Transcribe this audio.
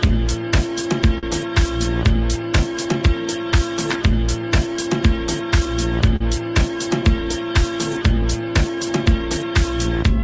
(no speech)